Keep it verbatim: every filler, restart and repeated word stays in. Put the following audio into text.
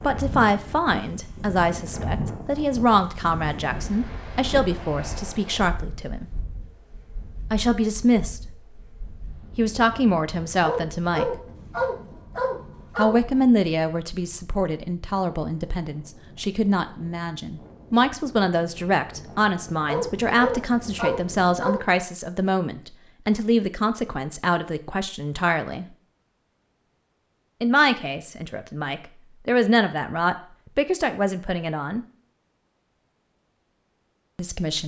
But if I find, as I suspect, that he has wronged Comrade Jackson, I shall be forced to speak sharply to him. I shall be dismissed." He was talking more to himself than to Mike. How Wickham and Lydia were to be supported in tolerable independence she could not imagine. Mike's was one of those direct, honest minds which are apt to concentrate themselves on the crisis of the moment, and to leave the consequence out of the question entirely. "In my case," interrupted Mike, "there was none of that rot. Bickersdyke wasn't putting it on." His commission